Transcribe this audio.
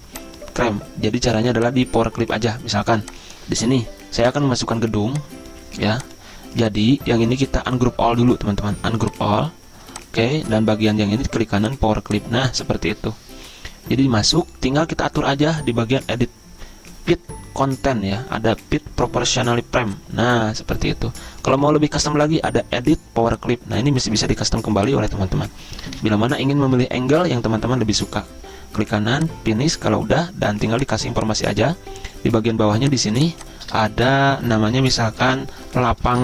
frame. Jadi caranya adalah di power clip aja. Misalkan di sini saya akan memasukkan gedung ya. Jadi yang ini kita ungroup all dulu teman-teman, ungroup all. Oke, dan bagian yang ini klik kanan power clip. Nah, seperti itu. Jadi masuk, tinggal kita atur aja di bagian edit fit content ya, ada fit proportionally frame. Nah, seperti itu. Kalau mau lebih custom lagi ada edit power clip. Nah, ini bisa di custom kembali oleh teman-teman. Bila mana ingin memilih angle yang teman-teman lebih suka, klik kanan finish kalau udah, dan tinggal dikasih informasi aja. Di bagian bawahnya di sini ada namanya misalkan lapangan